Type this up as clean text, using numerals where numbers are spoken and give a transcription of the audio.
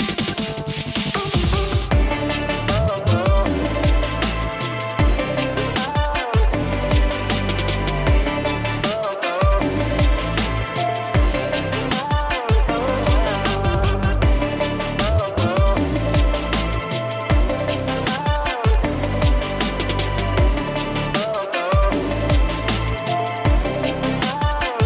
(no speech)